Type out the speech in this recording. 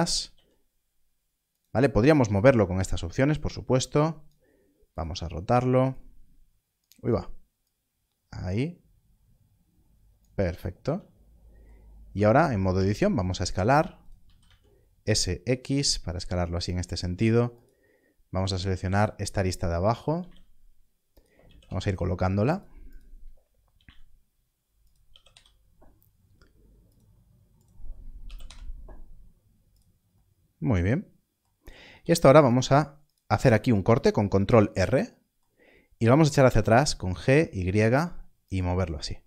¿Vale? Podríamos moverlo con estas opciones, por supuesto. Vamos a rotarlo. Uy, va. Ahí. Perfecto. Y ahora, en modo edición, vamos a escalar. SX, para escalarlo así en este sentido. Vamos a seleccionar esta arista de abajo. Vamos a ir colocándola. Muy bien. Y esto ahora vamos a hacer aquí un corte con control R. Y lo vamos a echar hacia atrás con G, Y y moverlo así.